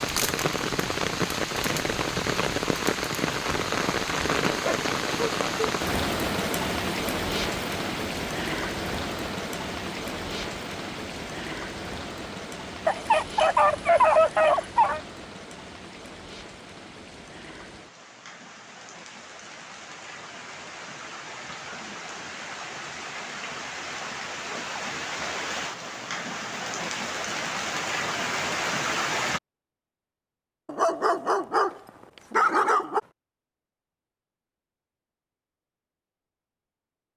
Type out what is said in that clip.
(no speech)